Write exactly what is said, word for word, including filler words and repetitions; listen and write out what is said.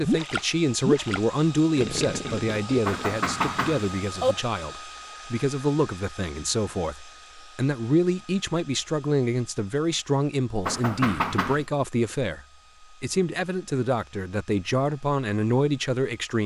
to think that she and Sir Richmond were unduly obsessed by the idea that they had to stick together because of the child, because of the look of the thing, and so forth, and that really each might be struggling against a very strong impulse indeed to break off the affair. It seemed evident to the doctor that they jarred upon and annoyed each other extremely.